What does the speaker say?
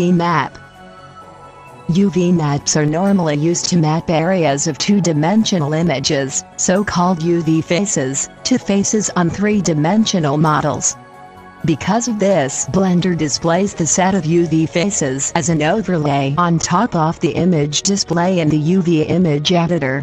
UV map. UV maps are normally used to map areas of two-dimensional images, so-called UV faces, to faces on three-dimensional models. Because of this, Blender displays the set of UV faces as an overlay on top of the image display in the UV image editor.